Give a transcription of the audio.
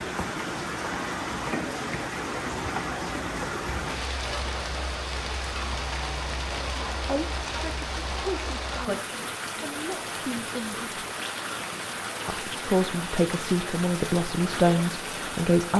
Paused to take a seat on one of the blossom stones and gazed up